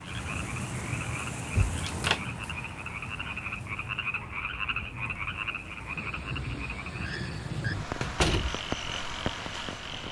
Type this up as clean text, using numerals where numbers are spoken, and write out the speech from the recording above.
(no speech)